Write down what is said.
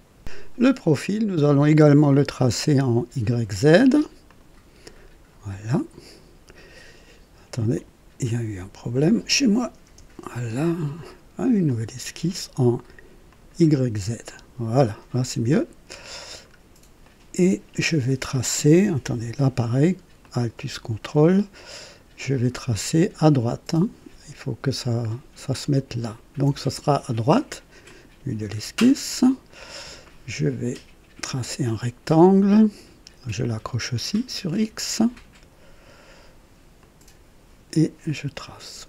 Le profil, nous allons également le tracer en YZ. Voilà. Attendez, il y a eu un problème chez moi. Voilà. Une nouvelle esquisse en YZ. Voilà, là c'est mieux. Et je vais tracer, attendez, là pareil, Alt plus CTRL, je vais tracer à droite. Hein. Il faut que ça se mette là. Donc ça sera à droite, vue de l'esquisse. Je vais tracer un rectangle. Je l'accroche aussi sur X. Et je trace.